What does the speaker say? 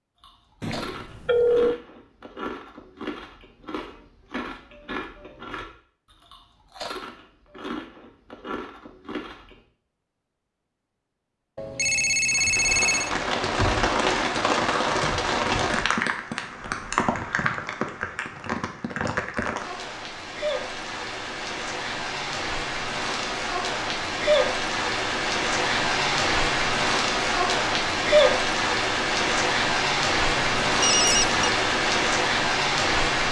(no speech)